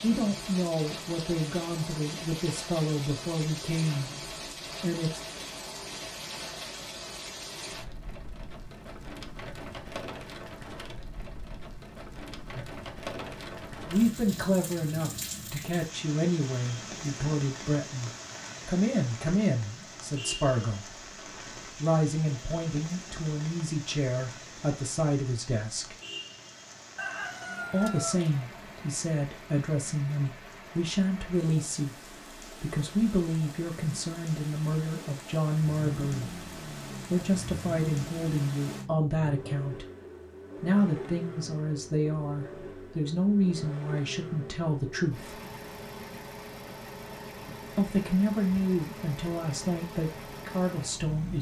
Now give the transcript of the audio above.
We don't know what they've gone through with this fellow before we came. And it's... We've been clever enough to catch you anyway, retorted Breton. Come in, said Spargo, rising and pointing to an easy chair at the side of his desk. All the same, he said, addressing them, we shan't release you, because we believe you're concerned in the murder of John Marbury. We're justified in holding you on that account. Now that things are as they are, there's no reason why I shouldn't tell the truth. If they never knew until last night that Cardlestone